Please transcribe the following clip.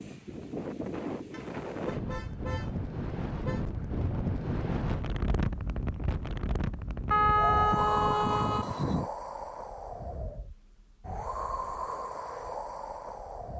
(no speech)